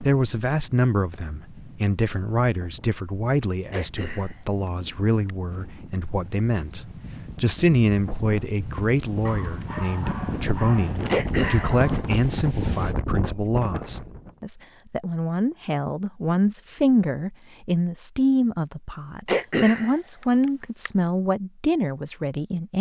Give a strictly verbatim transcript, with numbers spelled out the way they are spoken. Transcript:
There was a vast number of them, and different writers differed widely as to what the laws really were and what they meant. Justinian employed a great lawyer named Tribonian to collect and simplify the principal laws. That when one held one's finger in the steam of the pot, then at once one could smell what dinner was ready in